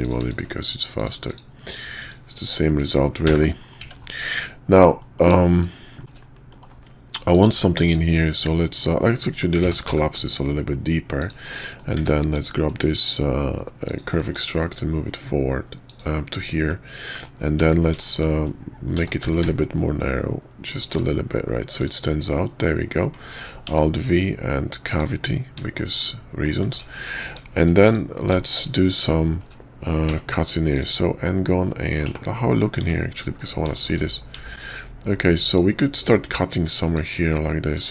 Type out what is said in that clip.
only because it's faster. It's the same result really. Now I want something in here, so let's collapse this a little bit deeper, and then let's grab this curve extract and move it forward to here, and then let's make it a little bit more narrow, just a little bit, right, so it stands out. There we go. Alt V and cavity because reasons, and then let's do some cuts in here. So N-gon, and how I look in here actually, because I want to see this. Okay, so we could start cutting somewhere here like this.